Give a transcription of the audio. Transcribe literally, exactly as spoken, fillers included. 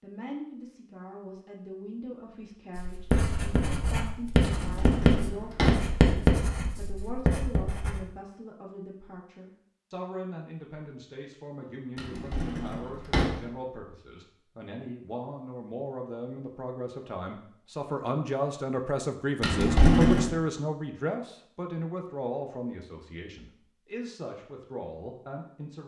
The man with the cigar was at the window of his carriage, and he stepped into the car as he walked out, but the words were lost in the bustle of the departure. Sovereign and independent states form a union different powers for general purposes, and any one or more of them in the progress of time suffer unjust and oppressive grievances for which there is no redress but in a withdrawal from the association. Is such withdrawal an insurrection?